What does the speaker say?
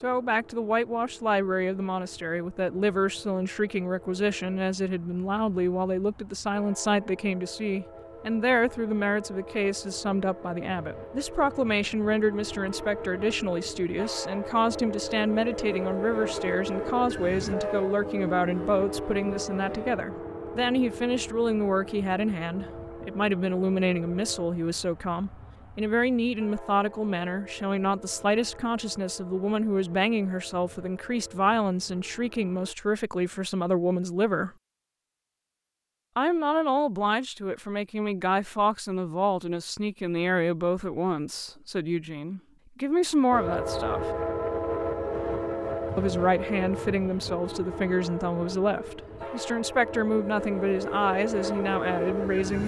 So, back to the whitewashed library of the monastery, with that liver still in shrieking requisition, as it had been loudly while they looked at the silent sight they came to see. And there, through the merits of the case, is summed up by the abbot. This proclamation rendered Mr. Inspector additionally studious, and caused him to stand meditating on river stairs and causeways and to go lurking about in boats, putting this and that together. Then he finished ruling the work he had in hand. It might have been illuminating a missal, he was so calm. In a very neat and methodical manner, showing not the slightest consciousness of the woman who was banging herself with increased violence and shrieking most terrifically for some other woman's liver. I am not at all obliged to it for making me Guy Fawkes in the vault and a sneak in the area both at once, said Eugene. Give me some more of that stuff. Of his right hand fitting themselves to the fingers and thumb of his left. Mr. Inspector moved nothing but his eyes, as he now added, raising